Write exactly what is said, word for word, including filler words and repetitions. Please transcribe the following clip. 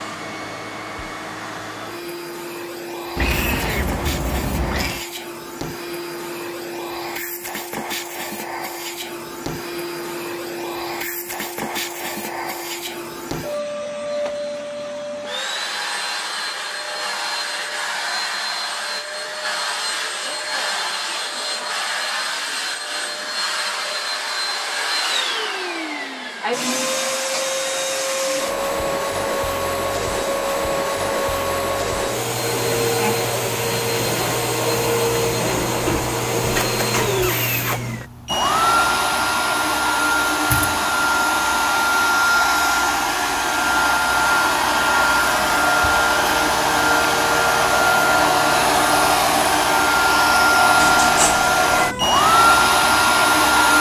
(no speech)